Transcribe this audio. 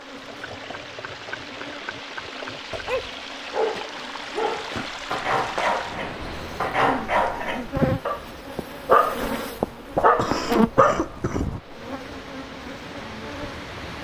(no speech)